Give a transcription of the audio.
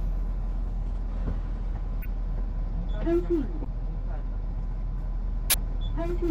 (no speech)